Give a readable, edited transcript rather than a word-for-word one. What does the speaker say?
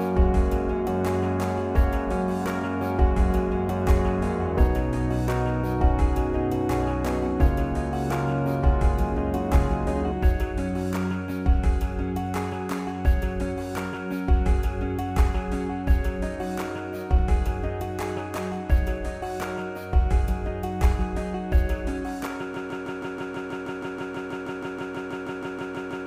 (no speech)